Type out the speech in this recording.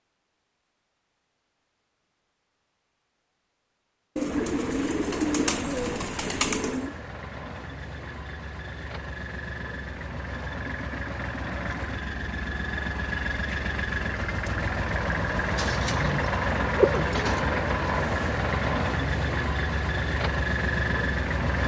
(no speech)